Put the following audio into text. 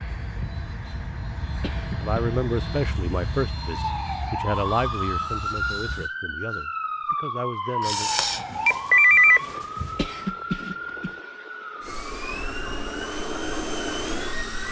I remember especially my first visit, which had a livelier sentimental interest than the others, because I was then under...